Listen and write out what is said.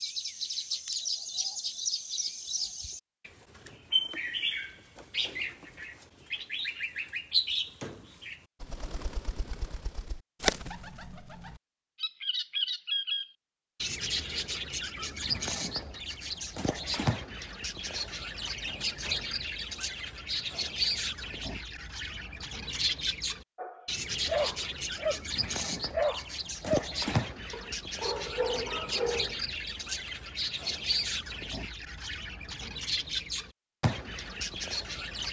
(no speech)